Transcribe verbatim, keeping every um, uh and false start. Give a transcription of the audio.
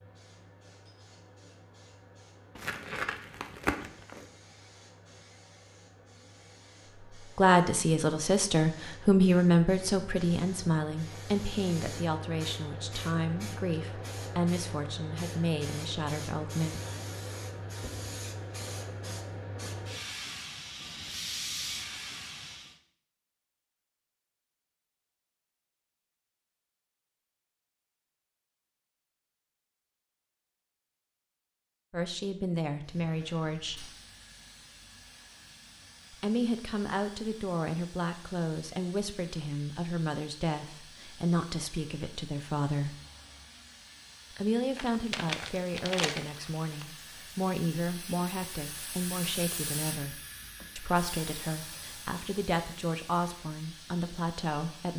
Glad to see his little sister, whom he remembered so pretty and smiling, and pained at the alteration which time, grief, and misfortune had made in the shattered old man. First she had been there to marry George. Emmy had come out to the door in her black clothes and whispered to him of her mother's death, and not to speak of it to their father. Amelia found him out very early the next morning, more eager, more hectic, and more shaky than ever, which prostrated her, after the death of George Osborne, on the plateau at